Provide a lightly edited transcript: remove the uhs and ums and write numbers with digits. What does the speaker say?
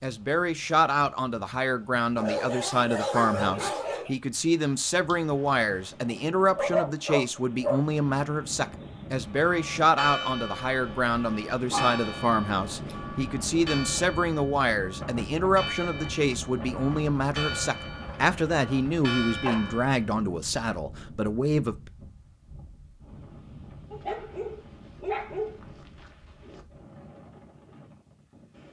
As Barry shot out onto the higher ground on the other side of the farmhouse, he could see them severing the wires, and the interruption of the chase would be only a matter of seconds. As Barry shot out onto the higher ground on the other side of the farmhouse, he could see them severing the wires, and the interruption of the chase would be only a matter of seconds. After that, he knew he was being dragged onto a saddle, but a wave of...